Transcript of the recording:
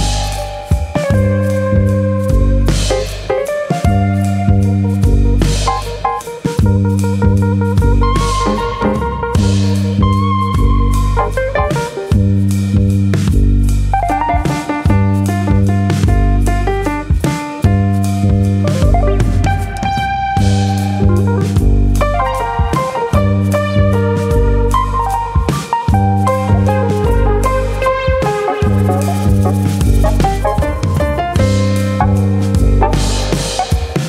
(no speech)